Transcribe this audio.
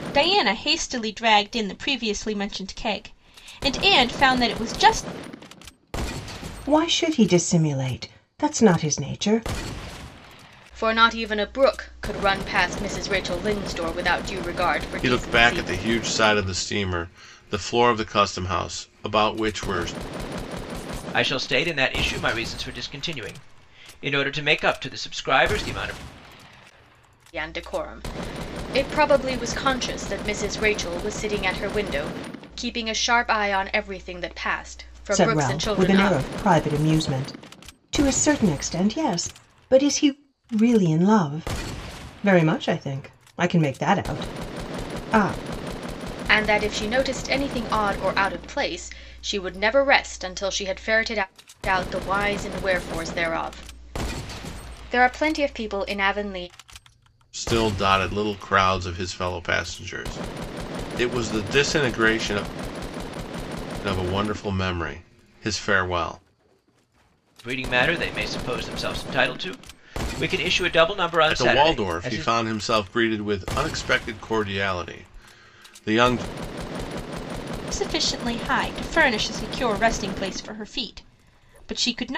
Diana hastily dragged in the previously mentioned keg, and Anne found that it was just... Why should he dissimulate? That's not his nature. For not even a brook could run past Mrs. Rachel Lynde's door without due regard for decency. He looked back at the huge side of the steamer, the floor of the custom house, about which were... I shall state in that issue my reasons for discontinuing, in order to make up to the subscribers the amount of... and decorum. It probably was conscious that Mrs. Rachel was sitting at her window, keeping a sharp eye on everything that passed, from said Brooks Ralph, and children with an air of private amusement. To a certain extent, yes. But is he really in love? Very much, I think. I can make that out. Ah. And that if she noticed anything odd or out of place, she would never rest until she had ferreted out the whys and wherefores thereof. There are plenty of people in Avonlea still dotted little crowds of his fellow passengers. It was the disintegration of a wonderful memory, his farewell. Reading matter they may suppose themselves entitled to. We can issue a double number on Saturday. At the Waldorf, he found himself greeted with unexpected cordiality. The young... sufficiently high to furnish a secure resting place for her feet, but she could not